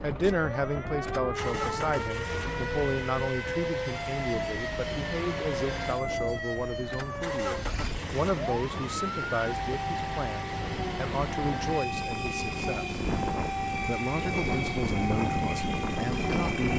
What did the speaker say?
At dinner, having placed Balashov beside him, Napoleon not only treated him amiably, but behaved as if Balashov were one of his own courtiers, one of those who sympathized with his plans and ought to rejoice at his success. That logical principles are known to us and cannot be